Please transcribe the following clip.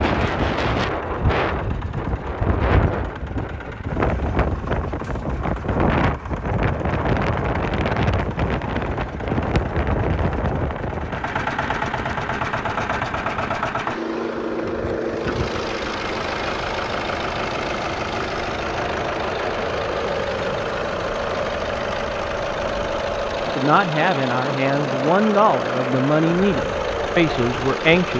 Not have in our hands $1 of the money needed. Faces were anxious